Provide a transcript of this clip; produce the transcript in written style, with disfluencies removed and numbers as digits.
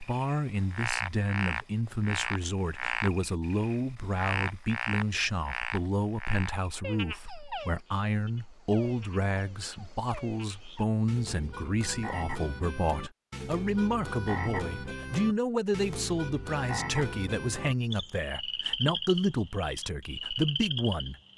Far in this den of infamous resort, there was a low-browed beetling shop below a penthouse roof, where iron, old rags, bottles, bones, and greasy offal were bought. A remarkable boy. Do you know whether they've sold the prize turkey that was hanging up there? Not the little prize turkey, the big one.